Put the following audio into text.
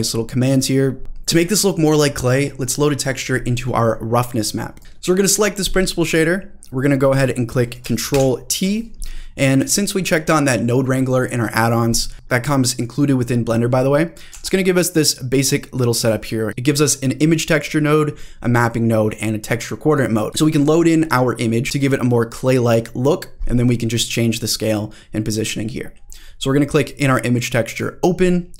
This little commands here. To make this look more like clay, let's load a texture into our roughness map. So we're going to select this principled shader. We're going to go ahead and click Control T. And since we checked on that node wrangler in our add-ons, that comes included within Blender, by the way, it's going to give us this basic little setup here. It gives us an image texture node, a mapping node, and a texture coordinate mode. So we can load in our image to give it a more clay-like look, and then we can just change the scale and positioning here. So we're going to click in our image texture, open.